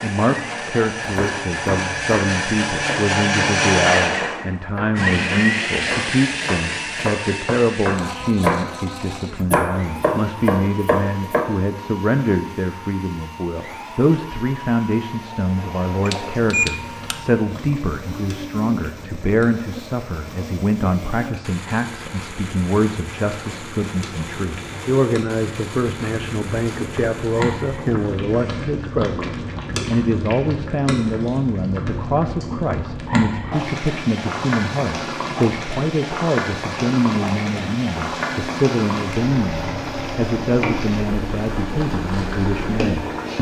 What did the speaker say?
A marked characteristic of Southern people was individuality, and time was needful to teach them that the terrible machine a disciplined brain must be made of men who had surrendered their freedom of will. Those three foundation stones of our Lord's character settled deeper and grew stronger, to bear and to suffer as he went on practicing acts and speaking words of justice, goodness, and truth. He organized the First National Bank of Chaparosa and was elected its president. And it is always found in the long run that the cross of Christ and its crucifixion of the human heart goes quite as hard with the genuinely mannered man, the civil and urbane man, as it does with the man of bad behavior and the brutish man.